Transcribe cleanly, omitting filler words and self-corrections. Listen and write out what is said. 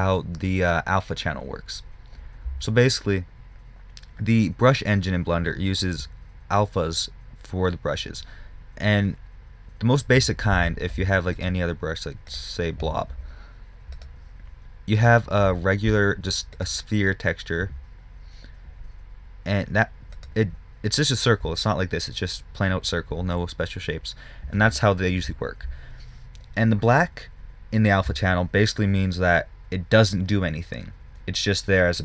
how the alpha channel works. So basically, the brush engine in Blender uses alphas for the brushes, and the most basic kind, if you have like any other brush, like say Blob, you have a regular, just a sphere texture, and that it's just a circle. It's not like this, it's just plain out circle, no special shapes, and that's how they usually work. And the black in the alpha channel basically means that it doesn't do anything. It's just there as a